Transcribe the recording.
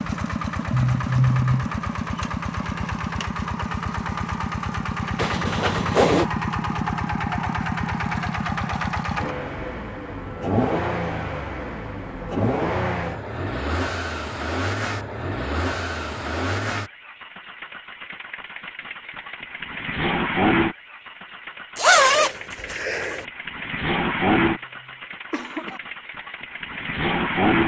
(no speech)